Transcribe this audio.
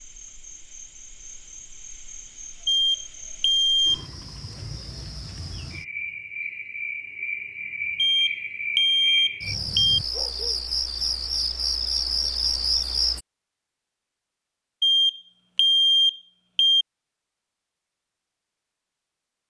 (no speech)